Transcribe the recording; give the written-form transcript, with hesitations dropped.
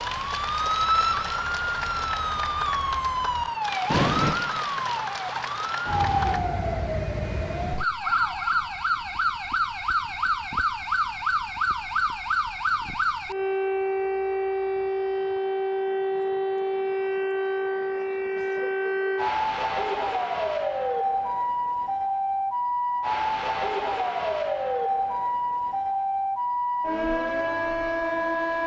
(no speech)